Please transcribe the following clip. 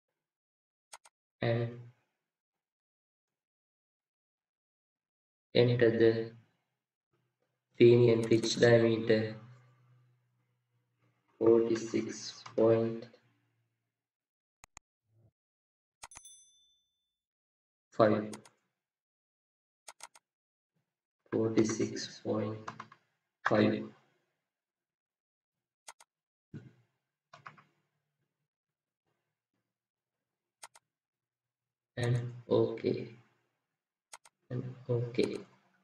and entered the Fenian pitch diameter 46.5. 46.5. And OK.